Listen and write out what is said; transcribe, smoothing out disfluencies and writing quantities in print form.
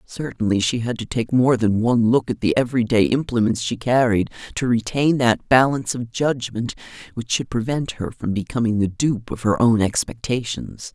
Certainly she had to take more than one look at the everyday implements she carried to retain that balance of judgment which should prevent her from becoming the dupe of her own expectations.